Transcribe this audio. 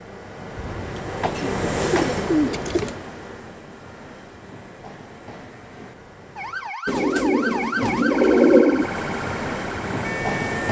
(no speech)